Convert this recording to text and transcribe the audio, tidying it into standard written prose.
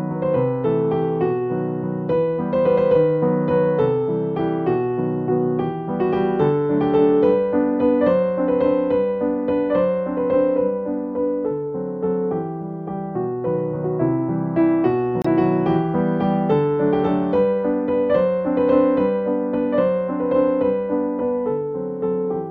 (no speech)